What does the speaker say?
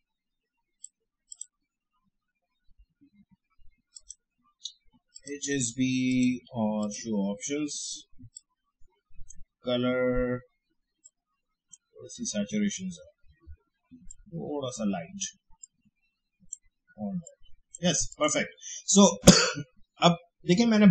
HSB or show options, color, C saturation थोड़ा सा light, yes, perfect. So अब देखिए मैंने